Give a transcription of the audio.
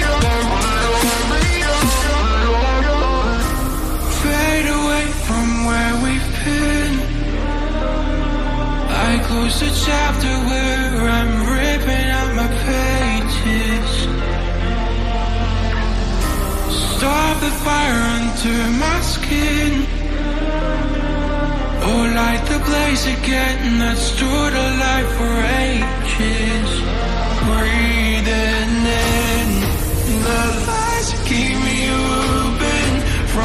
Fade away from where we've been. I close the chapter where I'm ripping out my pages. Stop the fire under my skin. Oh, light the blaze again that stood alive for ages. Breathing in the lights keep me